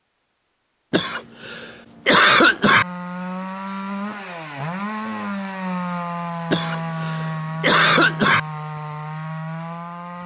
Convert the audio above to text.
(no speech)